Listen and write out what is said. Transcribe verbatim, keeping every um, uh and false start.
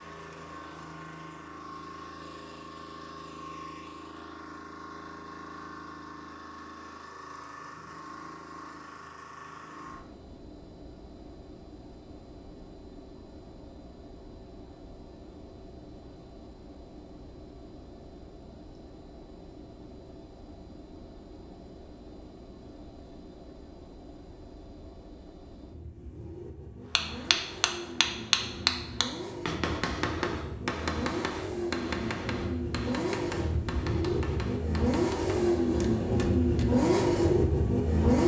(no speech)